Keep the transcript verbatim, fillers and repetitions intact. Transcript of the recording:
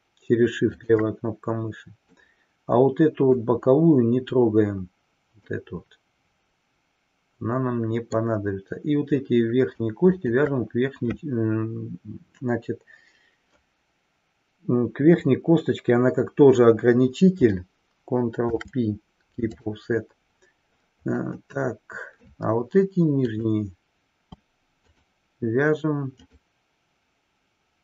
через Shift левая кнопка мыши. А вот эту вот боковую не трогаем. Вот эту вот. Она нам не понадобится. И вот эти верхние кости вяжем к верхней, значит, к верхней косточке. Она как тоже ограничитель. контрол-P. Keep offset. Так. А вот эти нижние вяжем